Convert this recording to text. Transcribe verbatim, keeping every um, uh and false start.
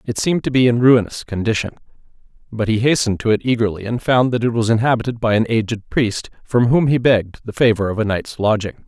It seemed to be in ruinous condition, but he hastened to it eagerly and found that it was inhabited by an aged priest from whom he begged the favor of a night's lodging.